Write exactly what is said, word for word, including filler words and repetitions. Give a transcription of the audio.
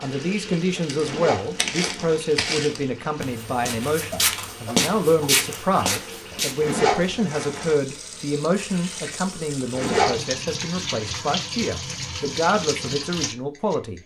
Under these conditions as well, this process would have been accompanied by an emotion, and we now learn with surprise that when suppression has occurred, the emotion accompanying the normal process has been replaced by fear, regardless of its original quality.